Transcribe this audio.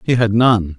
He had none.